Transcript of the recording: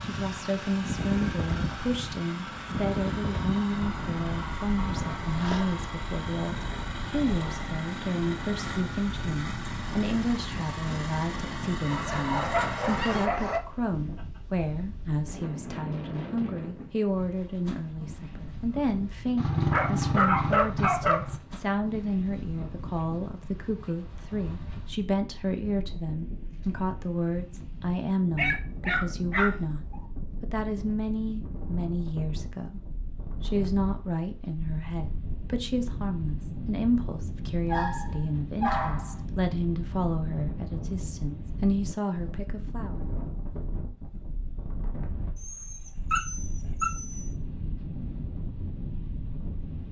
She thrust open the swing door, pushed in, sped over the ornamental floor, flung herself on her knees before the altar. 3 years ago, during the first week in term, an English traveller arrived at Siebenstein and put up at Krone, where, as he was tired and hungry, he ordered an early supper. And then, faintly, as from a far distance, sounded in her ear the call of the cuckoo 3. She bent her ear to them, and caught the words, "I am not, because you would not." But that is many, many years ago. She is not right in her head, but she is harmless. An impulse of curiosity and of interest led him to follow her at a distance, and he saw her pick a flower.